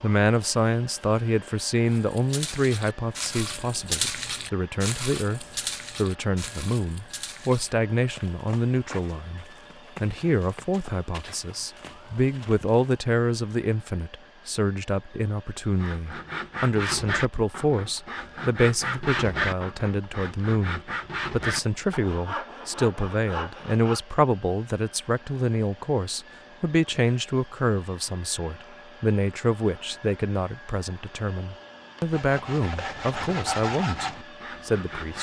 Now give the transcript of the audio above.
The man of science thought he had foreseen the only 3 hypotheses possible: the return to the Earth, the return to the Moon, or stagnation on the neutral line. And here a 4th hypothesis, big with all the terrors of the infinite, surged up inopportunely. Under the centripetal force, the base of the projectile tended toward the Moon, but the centrifugal still prevailed, and it was probable that its rectilineal course would be changed to a curve of some sort, the nature of which they could not at present determine. "In the back room, of course I won't," said the priest